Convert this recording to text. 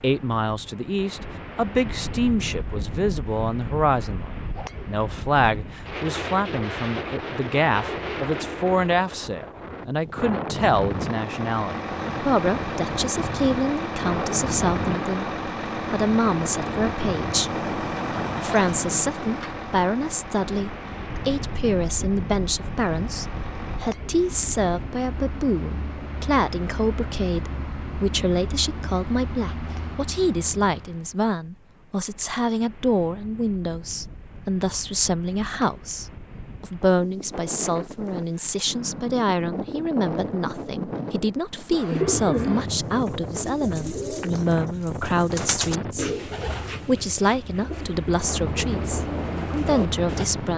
8 miles to the east, a big steamship was visible on the horizon line. No flag was flapping from the gaff of its fore and aft sail, and I couldn't tell its nationality. Barbara, Duchess of Cleveland, Countess of Southampton, had a marmoset for a page. Frances Sutton, Baroness Dudley, 8 peers in the bench of barons, had tea served by a baboon, clad in cold brocade, which her ladyship called my black. What he disliked in his van was its having a door and windows, and thus resembling a house. Of burnings by sulphur and incisions by the iron he remembered nothing. He did not feel himself much out of his element in the murmur of crowded streets, which is like enough to the bluster of trees. Inventor of this brand